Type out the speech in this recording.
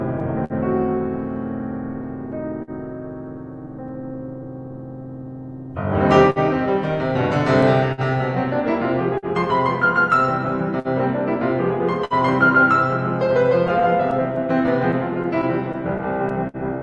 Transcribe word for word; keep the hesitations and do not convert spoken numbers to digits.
(no speech)